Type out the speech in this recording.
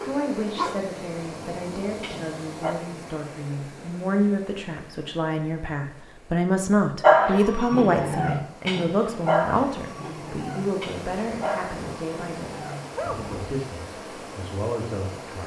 Oh, I wish, said the fairy, that I dared to tell you what is in store for you, and warn you of the traps which lie in your path. But I must not. Breathe upon the white side, and your looks will not alter, but you will grow better and happier day by day. Business, as well as